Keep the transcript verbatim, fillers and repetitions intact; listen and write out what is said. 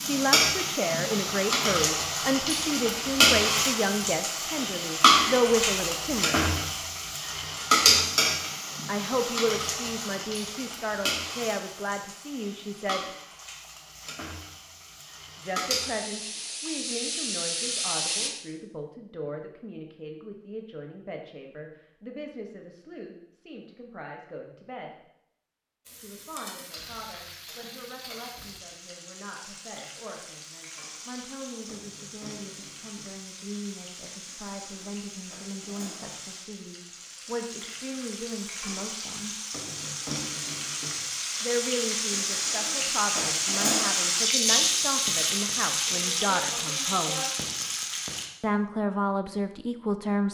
She left her chair in a great hurry and proceeded to embrace the young guest tenderly, though with a little timorousness. "I hope you will excuse my being too startled to say I was glad to see you," she said. Just at present, we are hearing some noises audible through the bolted door that communicated with the adjoining bedchamber. The business of a sleuth seemed to comprise going to bed. She was fond of her father, but her recollections of him were not pathetic or sentimental. Montoni that the severity of his temper and the gloominess of his pride prevented him from enjoying such festivities, was extremely willing to promote them. There really seems a special providence in my having such a nice stock of it in the house when his daughter comes home. Madame Clerval observed equal terms